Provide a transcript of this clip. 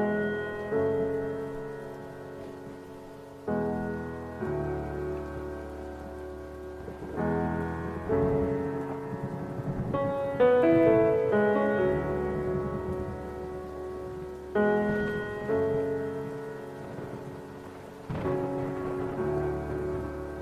(no speech)